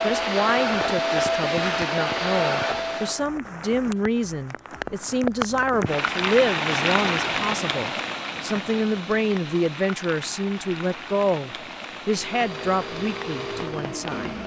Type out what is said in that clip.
Just why he took this trouble he did not know. For some dim reason, it seemed desirable to live as long as possible. Something in the brain of the adventurer seemed to let go. His head dropped weakly to one side.